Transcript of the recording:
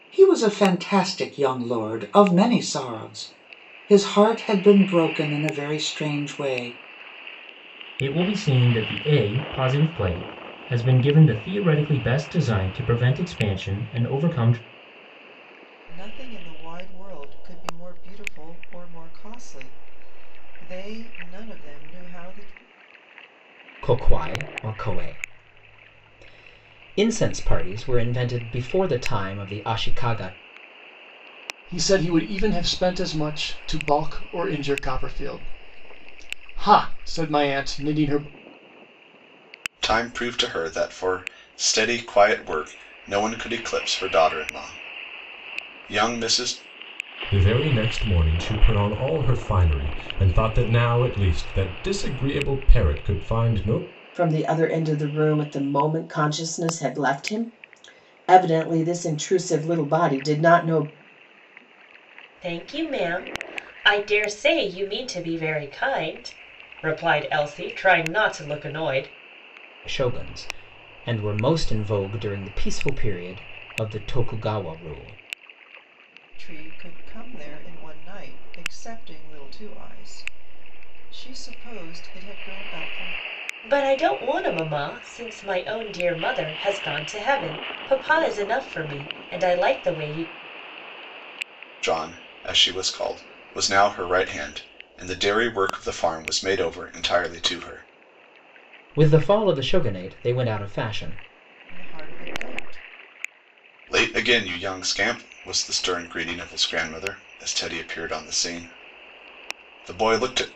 He was a fantastic young lord of many sorrows. His heart had been broken in a very strange way. It will be seen that the A positive plate has been given the theoretically best design to prevent expansion and overcome. Nothing in the wide world could be more beautiful or more costly. They, none of them, knew how the Kokwai or Koei. Incense parties were invented before the time of the Ashikaga. He said he would even have spent as much to balk or injure Copperfield. "Ha!" said my aunt, knitting her. Time proved to her that for steady, quiet work no one could eclipse her daughter-in-law. Young Mrs. The very next morning she put on all her finery, and thought that now, at least, that disagreeable parrot could find no... From the other end of the room at the moment consciousness had left him. Evidently this intrusive little body did not know... "Thank you, ma'am. I dare say you mean to be very kind," replied Elsie, trying not to look annoyed. Shoguns, and were most in vogue during the peaceful period of the Tokugawa rule. Tree could come there in one night, excepting Little Two Eyes. She supposed it had grown up from... "But I don't want a mamma, since my own dear mother has gone to heaven. Papa is enough for me, and I like the way you..." John, as she was called, was now her right hand, and the dairy work of the farm was made over entirely to her. With the fall of the shogunate, they went out of fashion. "Late again, you young scamp," was the stern greeting of his grandmother, as Teddy appeared on the scene. The boy looked at